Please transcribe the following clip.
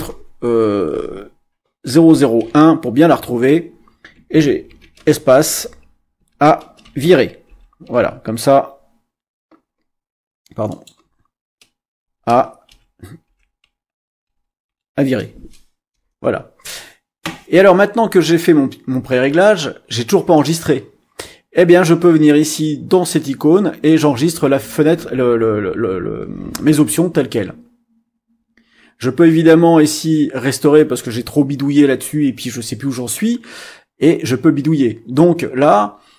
001 pour bien la retrouver. Et j'ai espace à virer. Voilà, comme ça. Pardon. À virer. Voilà. Et alors maintenant que j'ai fait mon pré-réglage, j'ai toujours pas enregistré. Eh bien, je peux venir ici dans cette icône et j'enregistre la fenêtre, mes options telles quelles. Je peux évidemment ici restaurer parce que j'ai trop bidouillé là-dessus et puis je sais plus où j'en suis et je peux bidouiller. Donc là,